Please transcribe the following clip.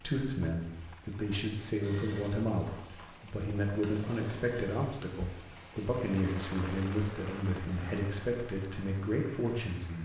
Toothman that they should sail for Guatemala, but he met with an unexpected obstacle. The buccaneers who had enlisted under him had expected to make great fortunes in